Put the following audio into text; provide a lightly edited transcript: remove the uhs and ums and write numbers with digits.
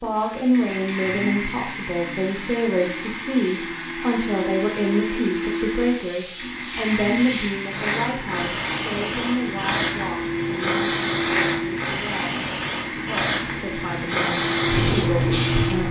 Fog and rain made it impossible for the sailors to see until they were in the teeth of the breakers, and then the beam of the lighthouse showed them the wild rocks and the mountains. But by the time she woke